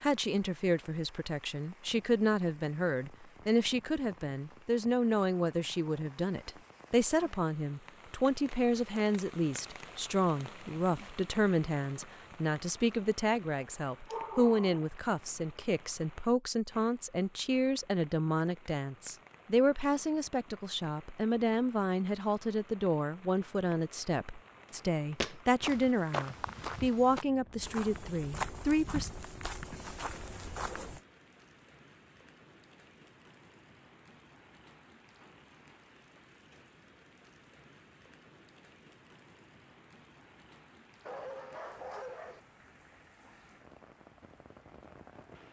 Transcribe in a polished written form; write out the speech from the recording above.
Had she interfered for his protection, she could not have been heard, and if she could have been, there's no knowing whether she would have done it. They set upon him, 20 pairs of hands at least, strong, rough, determined hands, not to speak of the tagrag's help, who went in with cuffs and kicks and pokes and taunts and cheers and a demonic dance. They were passing a spectacle shop, and Madame Vine had halted at the door, 1 foot on its step. "Stay, that's your dinner hour. Be walking up the street at 3. 3%.